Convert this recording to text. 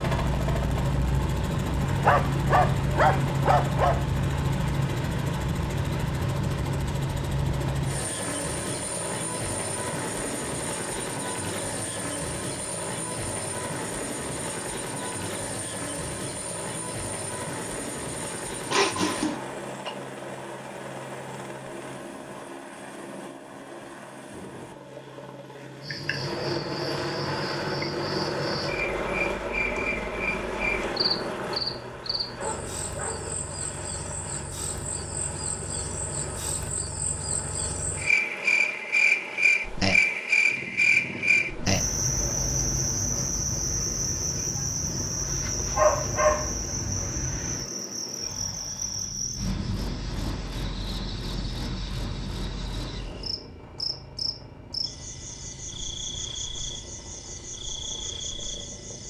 (no speech)